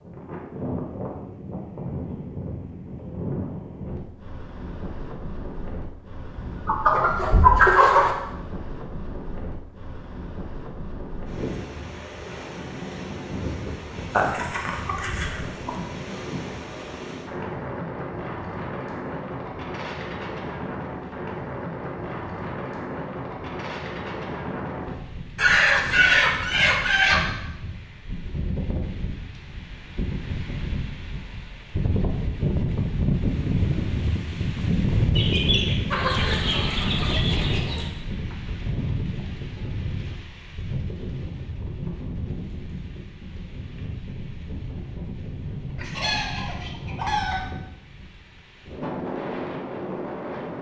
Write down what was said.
(no speech)